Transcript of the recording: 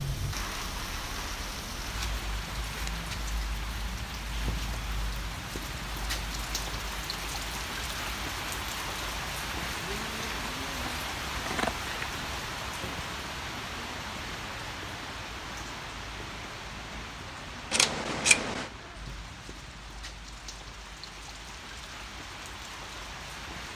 (no speech)